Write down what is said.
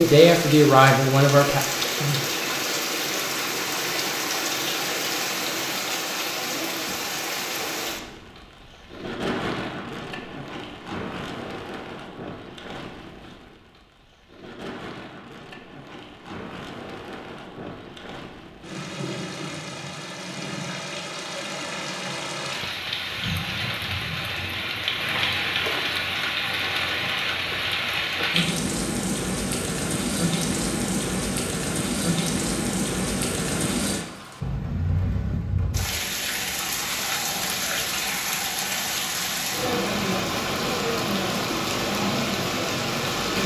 The day after the arrival, one of our